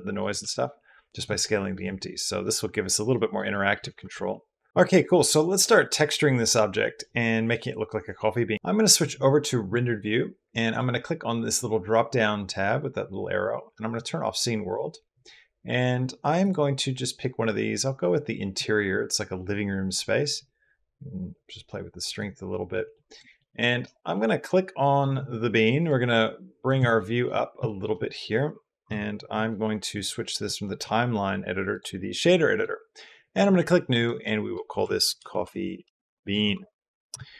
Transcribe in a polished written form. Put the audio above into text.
the noise and stuff just by scaling the empties. So this will give us a little bit more interactive control. Okay, cool. So let's start texturing this object and making it look like a coffee bean. I'm going to switch over to rendered view, and I'm going to click on this little drop down tab with that little arrow, and I'm going to turn off scene world. And I'm going to just pick one of these. I'll go with the interior. It's like a living room space. Just play with the strength a little bit. And I'm going to click on the bean. We're going to bring our view up a little bit here. And I'm going to switch this from the timeline editor to the shader editor. And I'm going to click new, and we will call this coffee bean.